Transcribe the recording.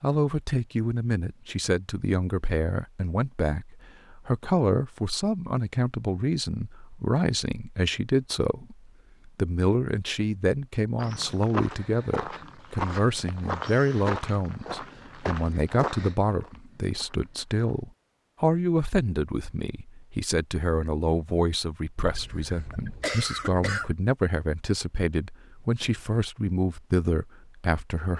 "I'll overtake you in a minute," she said to the younger pair, and went back, her color, for some unaccountable reason, rising as she did so. The miller and she then came on slowly together, conversing in very low tones, and when they got to the bottom, they stood still. "Are you offended with me?" he said to her in a low voice of repressed resentment. Mrs. Garland could never have anticipated, when she first removed thither after her